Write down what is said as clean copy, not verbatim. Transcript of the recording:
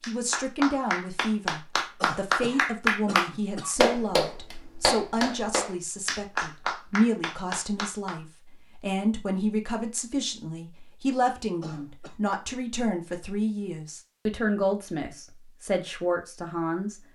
He was stricken down with fever. The fate of the woman he had so loved, so unjustly suspected, nearly cost him his life, and when he recovered sufficiently, he left England, not to return for 3 years. "We turn goldsmiths," said Schwartz to Hans,